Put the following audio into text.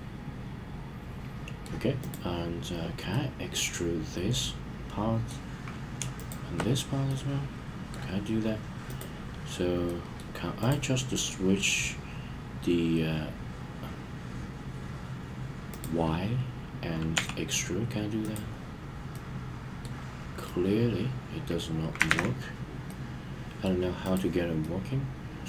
Okay, and can I extrude this part and this part as well? Can I do that? So can I just switch the Y and extrude? Can I do that? Clearly it does not work. I don't know how to get it working,